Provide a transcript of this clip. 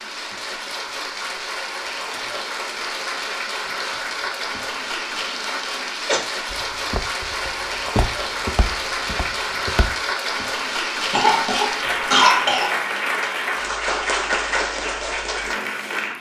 (no speech)